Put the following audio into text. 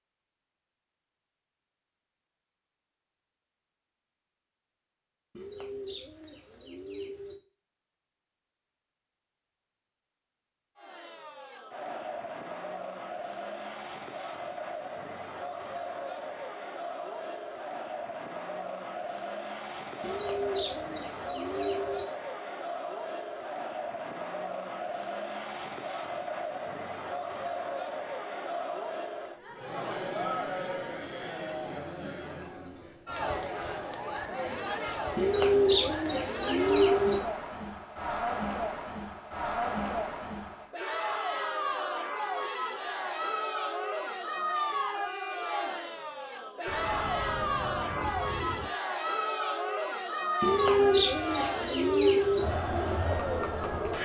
(no speech)